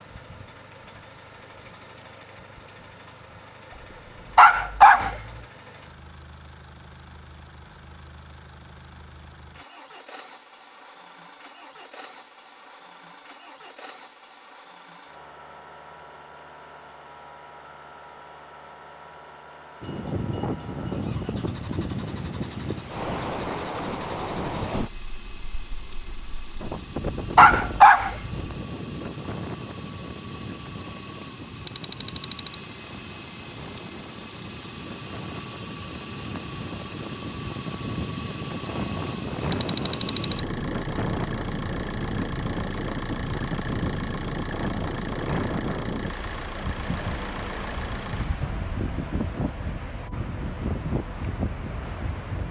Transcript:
(no speech)